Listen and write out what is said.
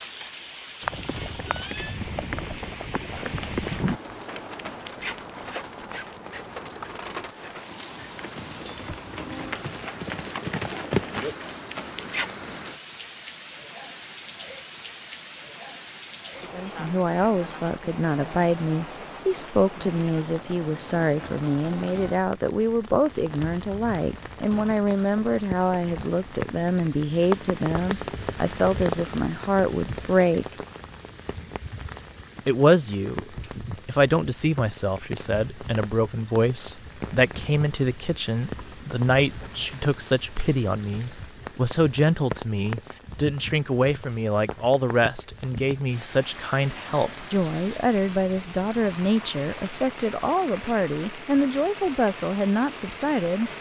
Samson, who I always thought could not abide me, he spoke to me as if he was sorry for me, and made it out that we were both ignorant alike. And when I remembered how I had looked at them and behaved to them, I felt as if my heart would break. "It was you, if I don't deceive myself," she said, in a broken voice, "that came into the kitchen the night she took such pity on me, was so gentle to me, didn't shrink away from me like all the rest, and gave me such kind help." Joy, uttered by this daughter of nature, affected all the party, and the joyful bustle had not subsided